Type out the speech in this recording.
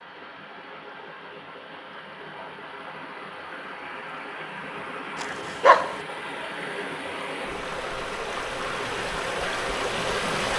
(no speech)